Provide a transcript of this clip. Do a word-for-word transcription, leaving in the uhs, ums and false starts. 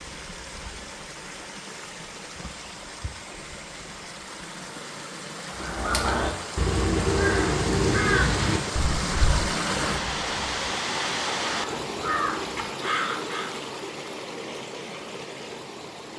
(no speech)